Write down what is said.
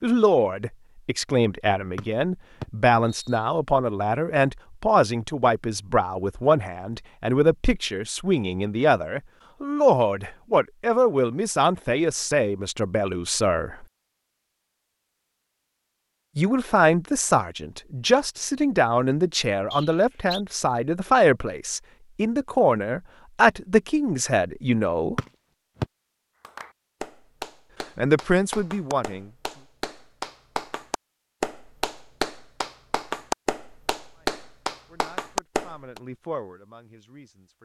"Lord!" exclaimed Adam again, balanced now upon a ladder and pausing to wipe his brow with one hand and with a picture swinging in the other. "Lord, whatever will Miss Anthea say, Mr. Bellew, sir?" "You will find the sergeant just sitting down in the chair on the left-hand side of the fireplace, in the corner, at the King's Head, you know." "And the Prince would be wanting..." were not put prominently forward among his reasons for